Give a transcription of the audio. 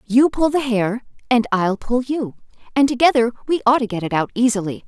You pull the hair, and I'll pull you. And together, we ought to get it out easily.